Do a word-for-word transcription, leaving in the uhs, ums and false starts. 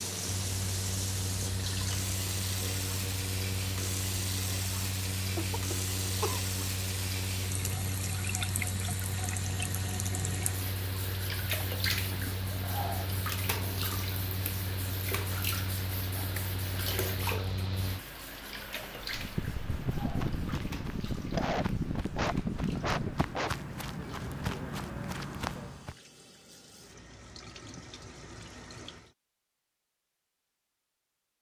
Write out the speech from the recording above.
(no speech)